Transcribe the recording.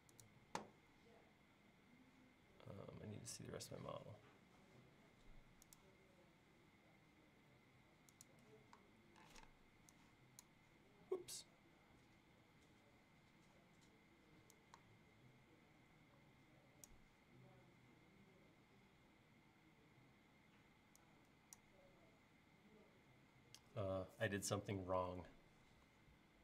I need to see the rest of my model. Oops. I did something wrong.